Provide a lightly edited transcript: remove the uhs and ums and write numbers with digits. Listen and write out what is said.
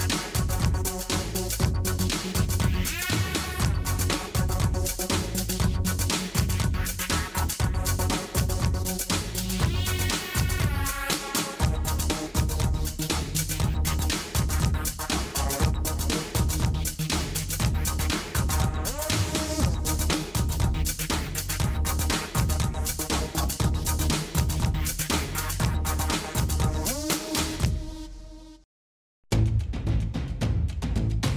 (no speech)